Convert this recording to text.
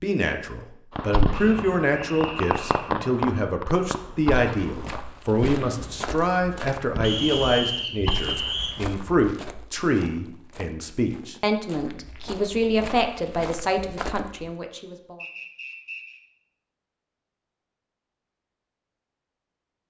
Be natural, but improve your natural gifts until you have approached the ideal, for we must strive after idealized natures in fruit, tree, and speech. Sentiment. He was really affected by the sight of the country in which he was born.